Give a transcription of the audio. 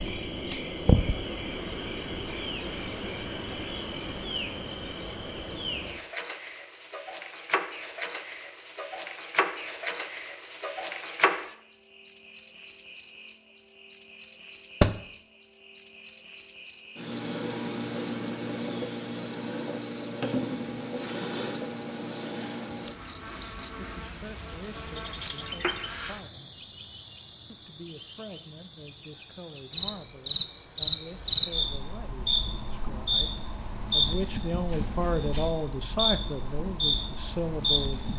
Which the only part at all decipherable was the syllable